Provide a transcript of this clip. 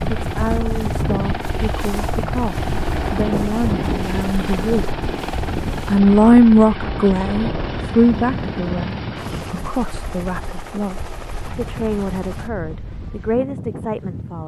Its arrowy stalks recalled the cock, then wandered around the wood, and Lime Rock Grey flew back the way across the rapid flood. Betraying what had occurred, the greatest excitement followed.